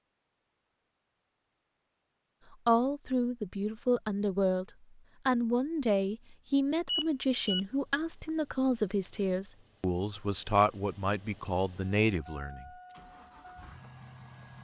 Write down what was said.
all through the beautiful underworld. And one day he met a magician who asked him the cause of his tears. Was taught what might be called the native learning.